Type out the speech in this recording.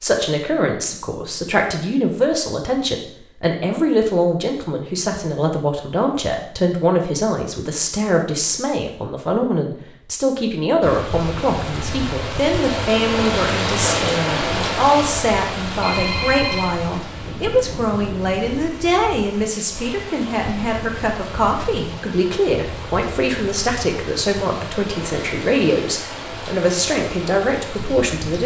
Such an occurrence, of course, attracted universal attention, and every little old gentleman who sat in a leather-bottomed armchair turned one of his eyes with a stare of dismay upon the phenomenon, still keeping the other upon the clock in the steeple. Then the family were in despair, and all sat and thought a great while. It was growing late in the day, and Mrs. Peterkin hadn't had her cup of coffee. Perfectly clear, quite free from the static that so marked the 20th century radios, and of a strength in direct proportion to the